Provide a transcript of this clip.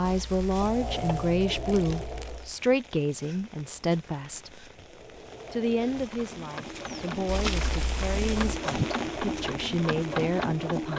Eyes were large and grayish blue, straight-gazing and steadfast. To the end of his life the boy was to carry in his heart the picture she made there under the pines.